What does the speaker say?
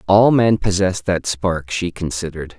All men possess that spark, she considered.